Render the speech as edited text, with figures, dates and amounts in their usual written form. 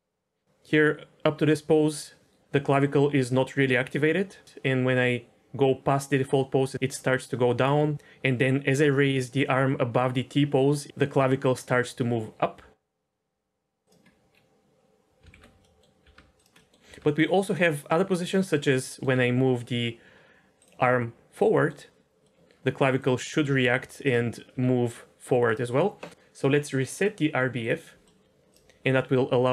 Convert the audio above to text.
Here, up to this pose, the clavicle is not really activated, and when I go past the default pose, it starts to go down, and then as I raise the arm above the T pose, the clavicle starts to move up. But we also have other positions, such as when I move the arm forward, the clavicle should react and move forward as well. So let's reset the RBF, and that will allow